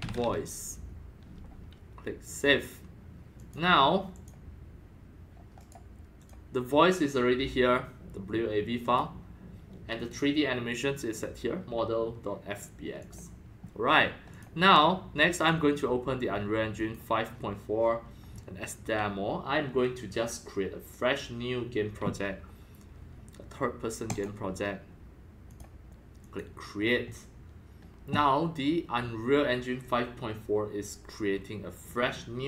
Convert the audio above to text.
voice. Click save. Now the voice is already here, the WAV file, and the 3D animations is set here, model.fbx. Right. Now, next I'm going to open the Unreal Engine 5.4 and as demo, I'm going to just create a fresh new game project, a third-person game project. Click create. Now the Unreal Engine 5.4 is creating a fresh new